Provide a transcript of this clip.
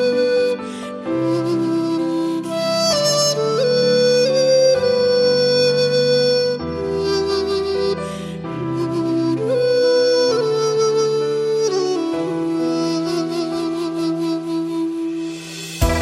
(no speech)